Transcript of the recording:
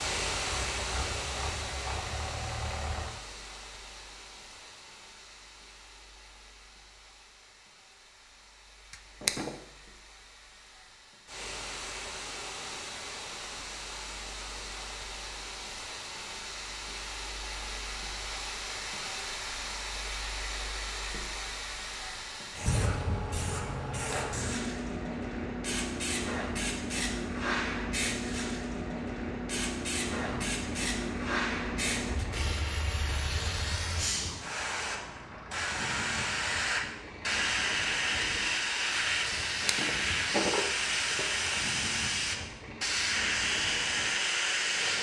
(no speech)